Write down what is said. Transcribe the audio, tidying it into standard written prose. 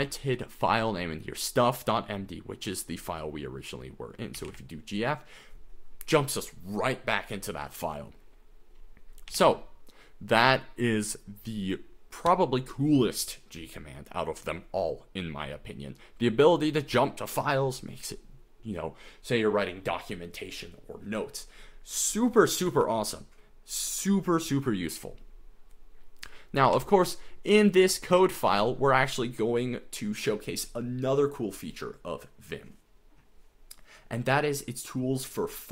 hit file name in here, stuff.md, which is the file we originally were in. So if you do gf, jumps us right back into that file. So that is the probably coolest G command out of them all, in my opinion. The ability to jump to files makes it, you know, say you're writing documentation or notes, super, super awesome. Super, super useful. Now, of course, in this code file, we're actually going to showcase another cool feature of Vim. And that is its tools for